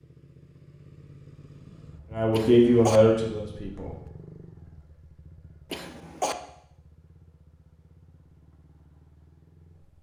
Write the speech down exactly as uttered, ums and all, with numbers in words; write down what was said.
And I will give you a letter to those people.